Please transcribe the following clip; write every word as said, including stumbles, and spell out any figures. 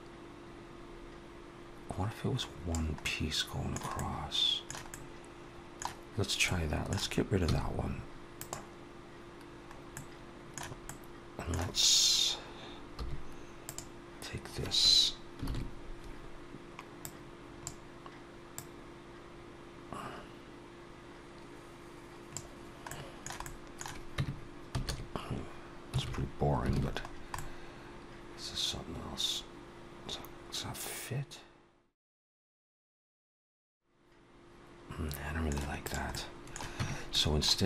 What if it was one piece going across? Let's try that. Let's get rid of that one. And let's take this. It's pretty boring, but this is something else. Does that, does that fit? I don't really like that. So instead